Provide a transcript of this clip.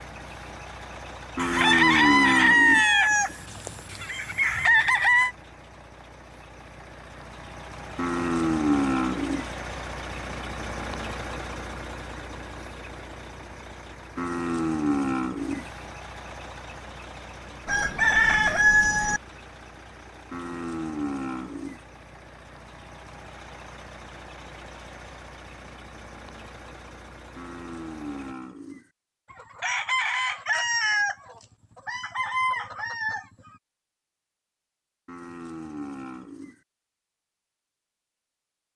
(no speech)